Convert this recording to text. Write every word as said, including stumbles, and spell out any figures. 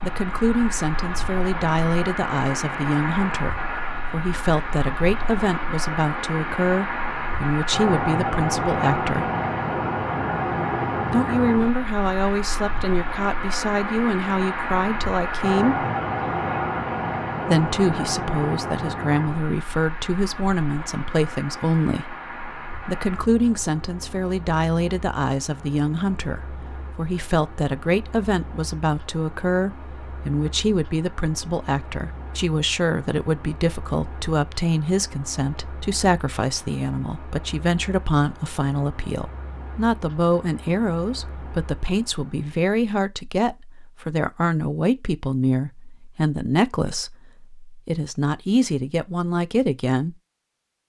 The concluding sentence fairly dilated the eyes of the young hunter, for he felt that a great event was about to occur, in which he would be the principal actor. "Don't you remember how I always slept in your cot beside you, and how you cried till I came?" Then too he supposed that his grandmother referred to his ornaments and playthings only. The concluding sentence fairly dilated the eyes of the young hunter, for he felt that a great event was about to occur, in which he would be the principal actor. She was sure that it would be difficult to obtain his consent to sacrifice the animal, but she ventured upon a final appeal. "Not the bow and arrows, but the paints will be very hard to get, for there are no white people near, and the necklace, it is not easy to get one like it again."